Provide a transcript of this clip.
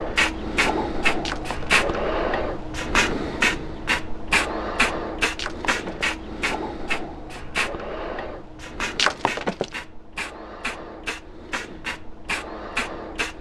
(no speech)